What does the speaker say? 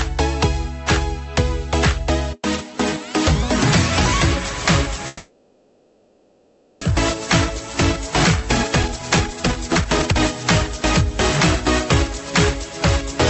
(no speech)